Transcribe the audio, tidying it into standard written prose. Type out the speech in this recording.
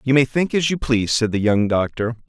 "You may think as you please," said the young doctor.